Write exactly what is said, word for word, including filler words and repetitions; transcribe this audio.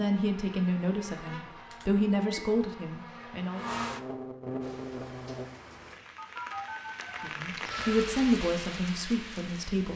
Then he had taken no notice of him, though he never scolded him, and all he would send the boy something sweet from his table.